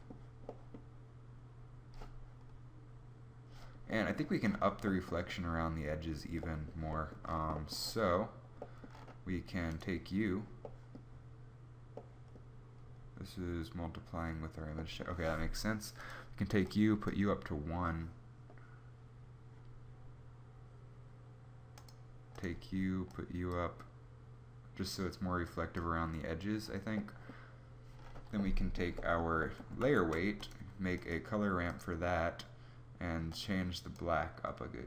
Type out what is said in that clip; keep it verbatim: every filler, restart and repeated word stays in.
And I think we can up the reflection around the edges even more. Um, so we can take U. This is multiplying with our image. Okay, that makes sense. We can take U, put U up to one. Take U, put U up, just so it's more reflective around the edges, I think. Then we can take our layer weight, make a color ramp for that, and change the black up a good